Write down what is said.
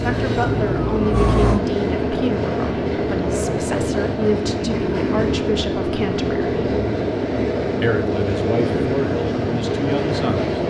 Dr. Butler only became Dean of Peterborough, but his successor lived to be Archbishop of Canterbury. Eric led his wife Florhill and his 2 young sons.